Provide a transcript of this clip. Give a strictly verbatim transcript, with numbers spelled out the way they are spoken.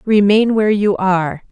Remain where you are.